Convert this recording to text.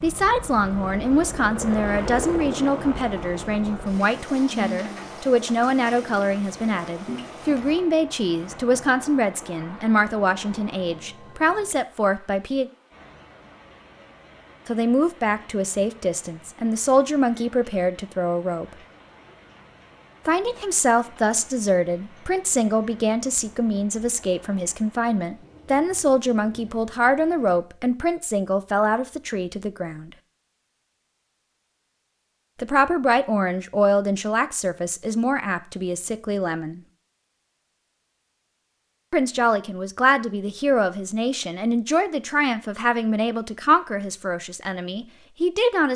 Besides Longhorn, in Wisconsin there are a dozen regional competitors ranging from white twin cheddar, to which no annatto coloring has been added, through Green Bay cheese to Wisconsin Redskin and Martha Washington Age, proudly set forth by till they moved back to a safe distance, and the soldier monkey prepared to throw a rope. Finding himself thus deserted, Prince Zingle began to seek a means of escape from his confinement. Then the soldier monkey pulled hard on the rope, and Prince Zingle fell out of the tree to the ground. The proper bright orange, oiled and shellacked surface is more apt to be a sickly lemon. Prince Jollykin was glad to be the hero of his nation, and enjoyed the triumph of having been able to conquer his ferocious enemy. He did not